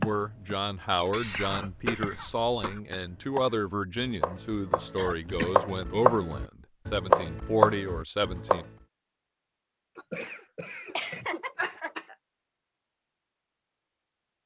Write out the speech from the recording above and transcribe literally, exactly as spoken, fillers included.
were John Howard, John Peter Salling, and two other Virginians who, the story goes, went overland, seventeen forty or seventeen.